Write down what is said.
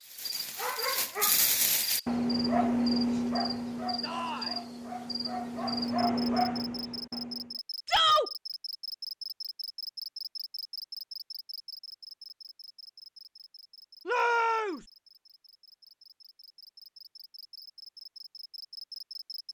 (no speech)